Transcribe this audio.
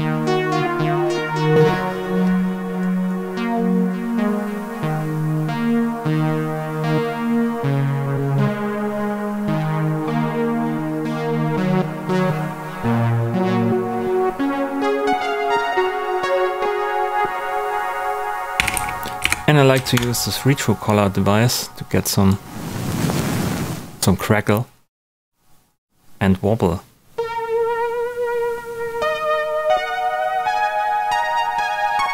And I like to use this retro color device to get some crackle and wobble.